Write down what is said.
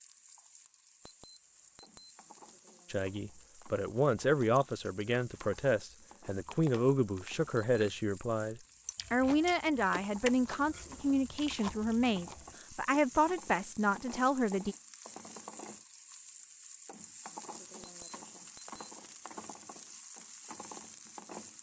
Shaggy, but at once every officer began to protest, and the Queen of Oogaboo shook her head as she replied, "Arowhena and I had been in constant communication through her maid, but I have thought it best not to tell her the